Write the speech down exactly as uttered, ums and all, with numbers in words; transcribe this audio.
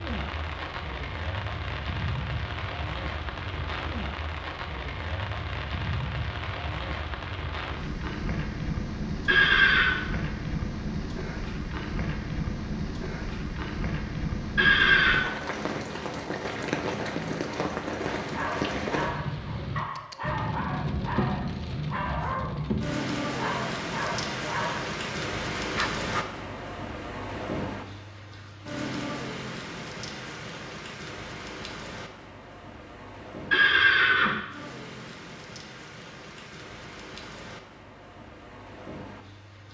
(no speech)